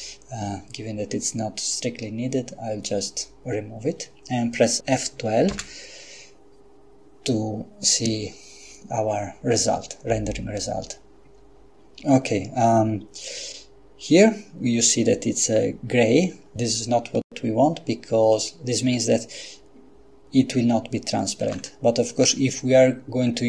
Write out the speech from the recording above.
Given that it's not strictly needed, I'll just remove it and press F12 to see our result, rendering result. Okay, here you see that it's gray. This is not what we want, because this means that it will not be transparent. But of course, if we are going to